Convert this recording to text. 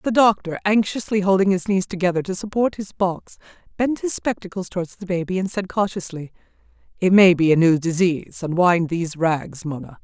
The doctor, anxiously holding his knees together to support his box, bent his spectacles towards the baby and said cautiously, "It may be a new disease. Unwind these rags, Mona."